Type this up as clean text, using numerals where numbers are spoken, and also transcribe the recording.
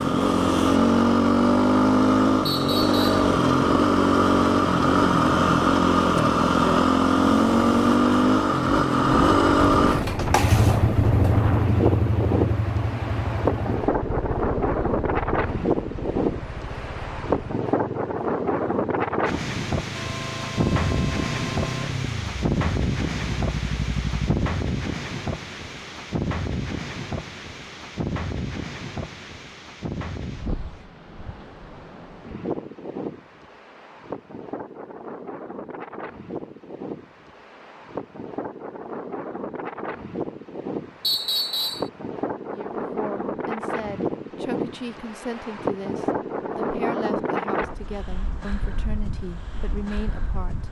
Consenting to this, the pair left the house together in fraternity, but remained apart.